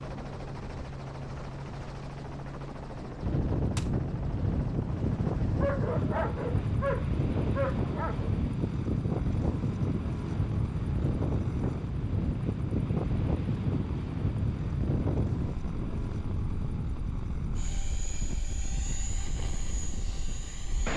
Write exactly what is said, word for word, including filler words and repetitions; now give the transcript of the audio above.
(no speech)